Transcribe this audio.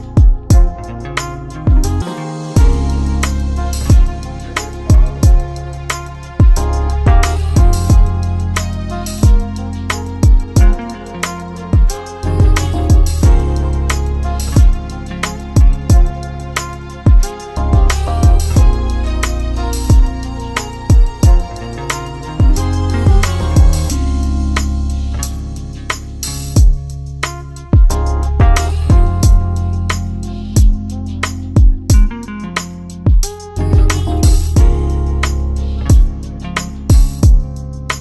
(no speech)